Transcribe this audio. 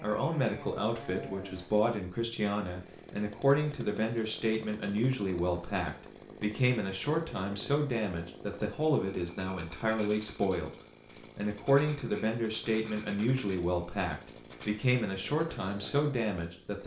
Our own medical outfit, which was bought in Christiania and according to the vendor's statement unusually well packed, became in a short time so damaged that the whole of it is now entirely spoiled. And according to the vendor's statement unusually well packed, became in a short time so damaged that